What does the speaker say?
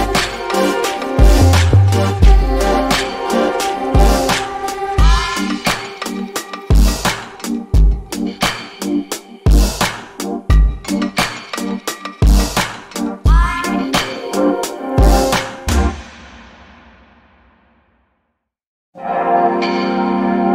(no speech)